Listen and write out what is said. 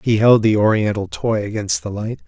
He held the oriental toy against the light.